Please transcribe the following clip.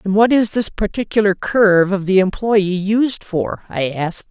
"And what is this particular curve of the employee used for?" I asked.